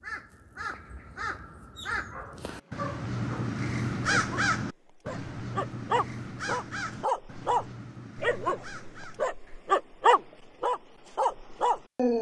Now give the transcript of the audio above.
(no speech)